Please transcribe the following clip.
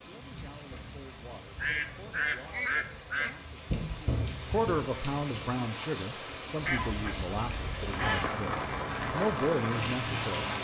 Quarter of a pound of brown sugar. Some people use molasses, but it's hard to cook. No boiling is necessary.